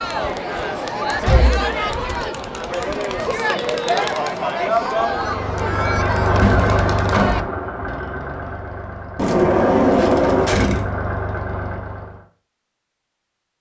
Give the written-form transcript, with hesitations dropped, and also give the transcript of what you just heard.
(no speech)